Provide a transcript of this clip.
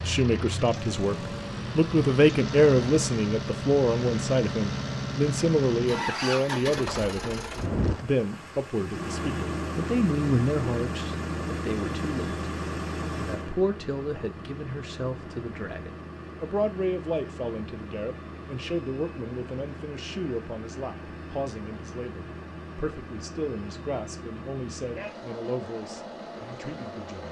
Shoemaker stopped his work, looked with a vacant air of listening at the floor on one side of him, then similarly at the floor on the other side of him, then upward at the speaker. But they knew in their hearts that they were too late. That poor Tilda had given herself to the dragon. A broad ray of light fell into the garret, and showed the workman with an unfinished shoe upon his lap, pausing in his labor, perfectly still in his grasp, and only said, in a low voice, "I entreat you, good gentleman."